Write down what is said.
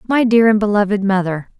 My dear and beloved mother,